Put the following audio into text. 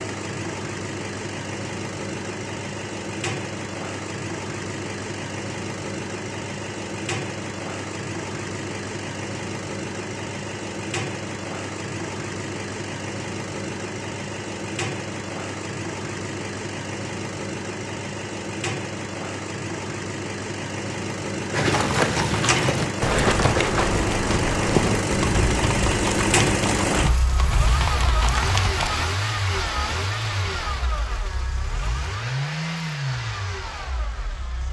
(no speech)